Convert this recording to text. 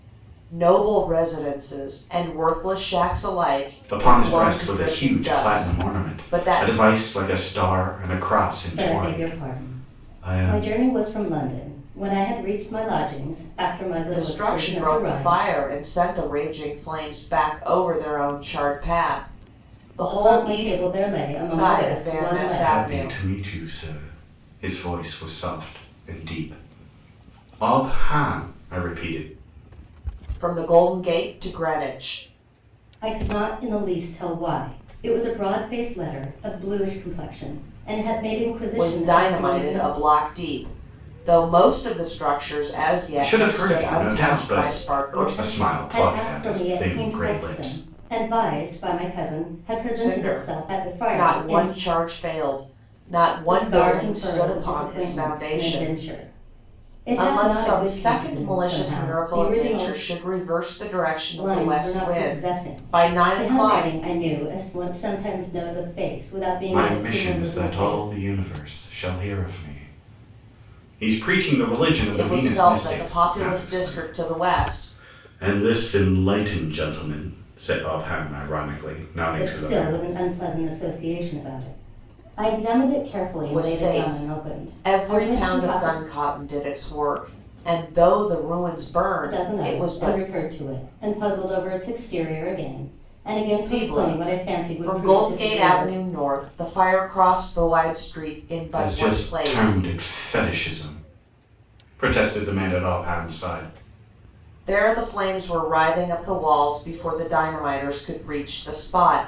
Noble residences and worthless shacks alike. Upon his breast was a huge platinum ornament, a device like a star and a cross in torn. I beg your pardon. My journey was from London. When I had reached my lodgings, after my little destruction broke the fire and sent the raging flames back over their own charred path. The whole east side of Van Ness Avenue. Happy to meet you, sir. His voice was soft and deep. Obhan, I repeated. From the Golden Gate to Greenwich. I could not in the least tell why. It was a broad-faced letter of bluish complexion, and had made inquisition. Was dynamited a block deep, though most of the structures as yet stood untouched by sparklers. A smile plucked at his thin gray lips. Advised by my cousin, had presented itself at the fire. Not one charge failed. Not one building stood upon its foundation. Unless some second malicious miracle of nature should reverse the direction of the west wind. By 9 o'clock, I knew, as one sometimes knows a face without being able to. My mission is that all the universe shall hear of me. He's preaching the religion of the Venus mystics. It was felt at the populous district to the west. And this enlightened gentleman, said Obhan ironically, nodding to the still with an unpleasant association about it. I examined it carefully and laid it down and opened. Every pound of gun cotton did its work, and though the ruins burned, it was but referred to it, and puzzled over its exterior again, and against the flame what I fancied would from Golden Gate Avenue north, the fire crossed the wide street in but one place. Termed it fetishism, protested the man at Obhan's side. There the flames were writhing up the walls before the dynamiters could reach the spot.